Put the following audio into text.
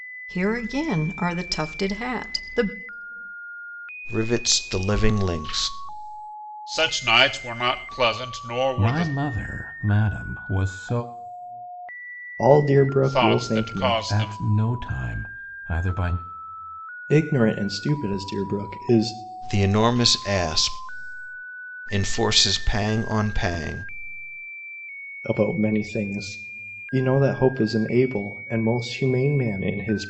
Here again are the tufted hat, the rivets, the living links. Such nights were not pleasant, nor were my mother, madam, was so. All Deerbrook will thank me. At no time, either by ignorant and stupid as Deerbrook is, the enormous asp enforces pang on pang about many things. You know that Hope is an able and most humane man in his